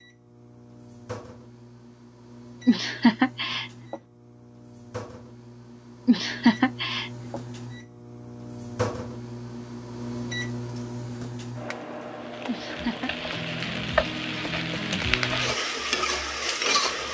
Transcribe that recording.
(no speech)